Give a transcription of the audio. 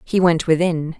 He went within.